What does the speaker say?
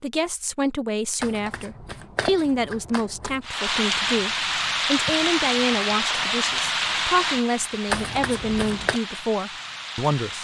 The guests went away soon after, feeling that it was the most tactful thing to do, and Anne and Diana washed the dishes, talking less than they had ever been known to do before. Wondrous.